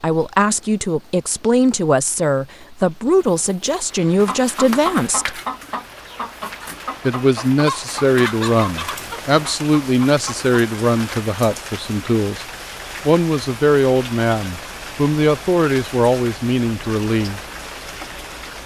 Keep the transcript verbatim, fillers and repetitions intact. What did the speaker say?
I will ask you to explain to us, sir, the brutal suggestion you have just advanced. It was necessary to run. Absolutely necessary to run to the hut for some tools. One was a very old man, whom the authorities were always meaning to relieve.